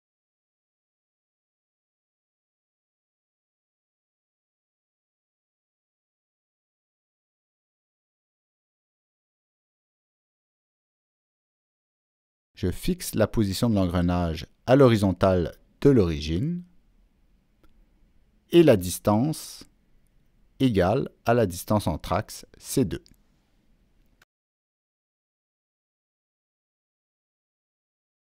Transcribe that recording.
Je fixe la position de l'engrenage à l'horizontale de l'origine et la distance égale à la distance entre axes C2.